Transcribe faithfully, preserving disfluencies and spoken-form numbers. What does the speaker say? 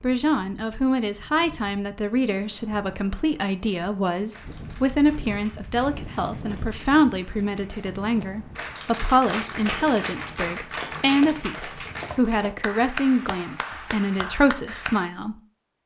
Brujon, of whom it is high time that the reader should have a complete idea, was, with an appearance of delicate health and a profoundly premeditated languor, a polished, intelligent sprig, and a thief, who had a caressing glance and an atrocious smile.